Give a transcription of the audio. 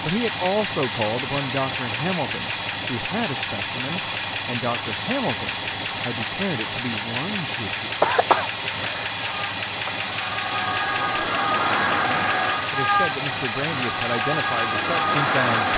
But he had also called upon Dr. Hamilton, who had a specimen, and Dr. Hamilton had declared it to be lung tissue. It is said that Mr. Brandeis had identified the substance as